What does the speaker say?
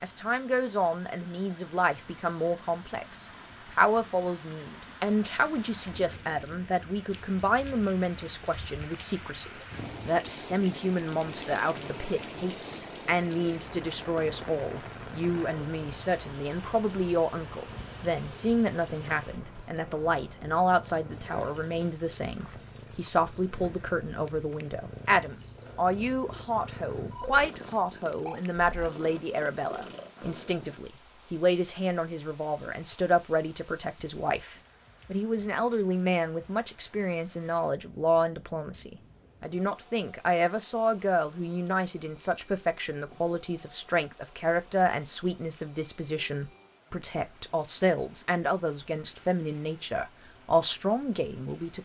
As time goes on and the needs of life become more complex, power follows need. And how would you suggest, Adam, that we could combine the momentous question with secrecy? That semi-human monster out of the pit hates and means to destroy us all. You and me certainly, and probably your uncle. Then, seeing that nothing happened, and that the light and all outside the tower remained the same, he softly pulled the curtain over the window. Adam, are you heart-whole, quite heart-whole, in the matter of Lady Arabella? Instinctively, he laid his hand on his revolver and stood up ready to protect his wife. But he was an elderly man with much experience and knowledge of law and diplomacy. I do not think I ever saw a girl who united in such perfection the qualities of strength of character and sweetness of disposition. Protect ourselves and others against feminine nature. Our strong game will be to